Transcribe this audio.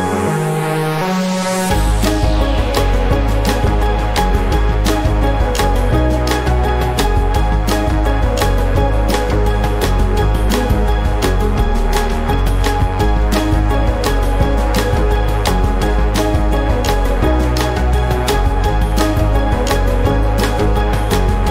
(no speech)